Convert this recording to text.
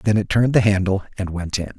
Then it turned the handle and went in.